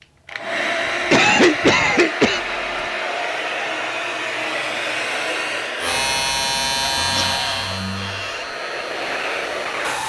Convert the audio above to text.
(no speech)